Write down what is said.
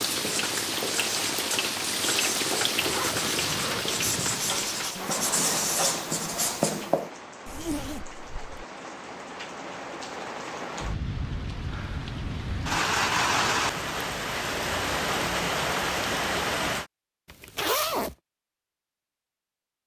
(no speech)